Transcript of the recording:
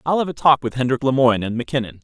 I'll have a talk with Hendrik Lemoine and McKinnon.